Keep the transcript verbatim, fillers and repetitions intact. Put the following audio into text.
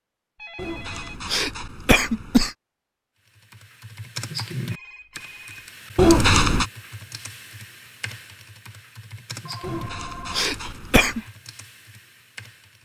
Das geht nicht. Das geht nicht.